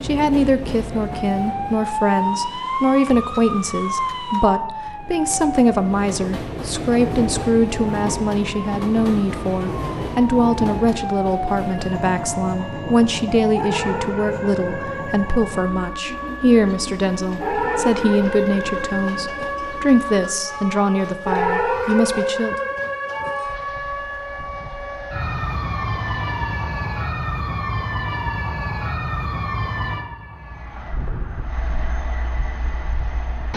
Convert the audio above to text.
She had neither kith nor kin, nor friends, nor even acquaintances, but, being something of a miser, scraped and screwed to amass money she had no need for, and dwelt in a wretched little apartment in a back slum, whence she daily issued to work little and pilfer much. "Here, Mr. Denzil," said he in good-natured tones, "drink this, and draw near the fire. You must be chilled."